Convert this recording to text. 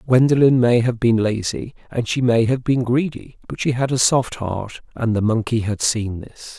Gwendolen may have been lazy, and she may have been greedy, but she had a soft heart, and the monkey had seen this.